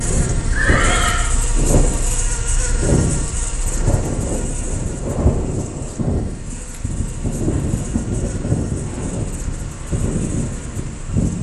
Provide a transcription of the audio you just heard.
(no speech)